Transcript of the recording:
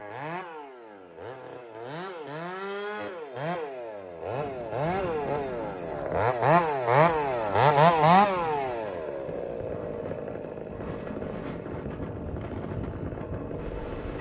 (no speech)